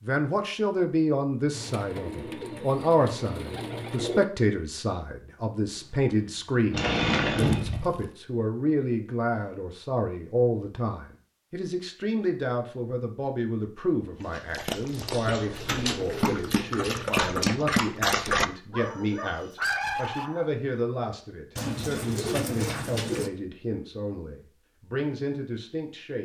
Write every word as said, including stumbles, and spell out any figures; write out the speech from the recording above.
Then what shall there be on this side of it, on our side, the spectator's side of this painted screen, with its puppets who are really glad or sorry all the time? It is extremely doubtful whether Bobby will approve of my actions, while if he or Phyllis should, by an unlucky accident, get me out, I should never hear the last of it. Certain subtly calculated hints only brings into distinct shape